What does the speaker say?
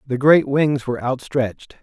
The great wings were outstretched.